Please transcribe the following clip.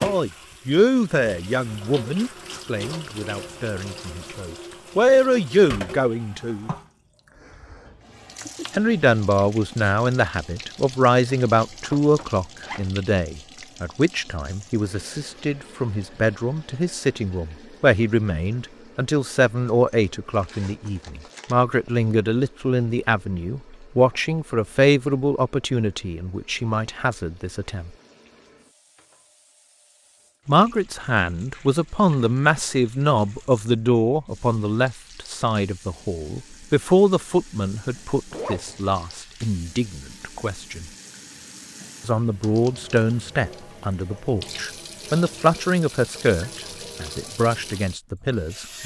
"Hi, you there, young woman," exclaimed, without stirring from his post. "Where are you going to?" Henry Dunbar was now in the habit of rising about 2 o'clock in the day, at which time he was assisted from his bedroom to his sitting room, where he remained until 7 or 8 o'clock in the evening. Margaret lingered a little in the avenue, watching for a favourable opportunity in which she might hazard this attempt. Margaret's hand was upon the massive knob of the door upon the left side of the hall before the footman had put this last indignant question. It was on the broad stone step under the porch, when the fluttering of her skirt, as it brushed against the pillars,